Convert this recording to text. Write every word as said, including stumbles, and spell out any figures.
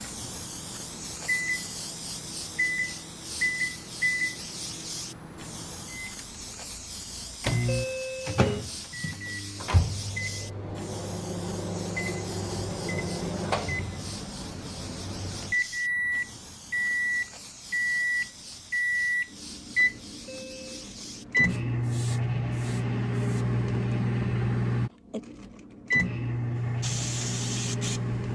(no speech)